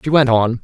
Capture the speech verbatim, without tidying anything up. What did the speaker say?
She went on,